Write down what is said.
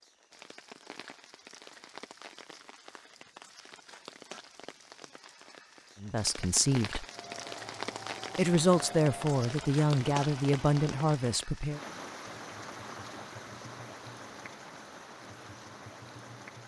Thus conceived. It results, therefore, that the young gather the abundant harvest prepared.